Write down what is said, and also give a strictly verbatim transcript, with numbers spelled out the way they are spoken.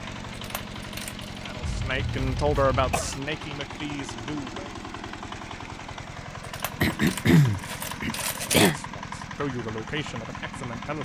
Rattlesnake and told her about Snaky McPhee's new way. Show you the location of an excellent telescope.